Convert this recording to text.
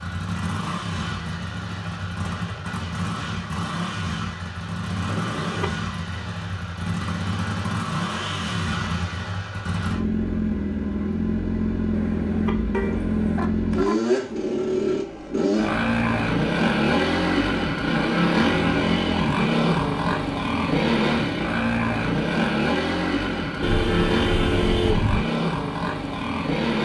(no speech)